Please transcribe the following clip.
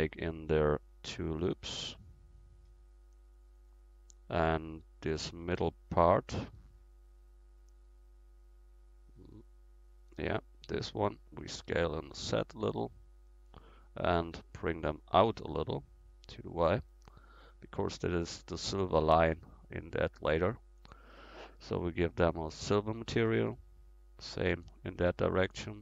take in there 2 loops, and this middle part, yeah, this one we scale and set a little and bring them out a little to the Y, because that is the silver line in that later. So we give them a silver material, same in that direction.